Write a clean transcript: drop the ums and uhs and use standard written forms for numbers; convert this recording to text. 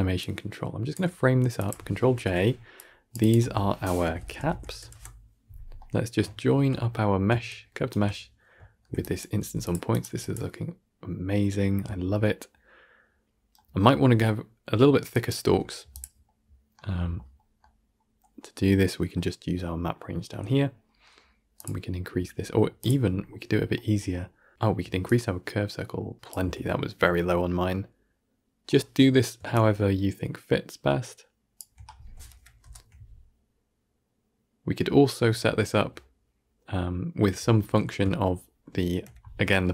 animation control. I'm just going to frame this up, Control J. These are our caps. Let's just join up our mesh, curve to mesh with this instance on points. This is looking amazing. I love it. I might want to have a little bit thicker stalks. To do this, we can just use our map range down here and we can increase this, or even we could do it a bit easier. Oh, we could increase our curve circle plenty. That was very low on mine. Just do this however you think fits best. We could also set this up with some function of again, the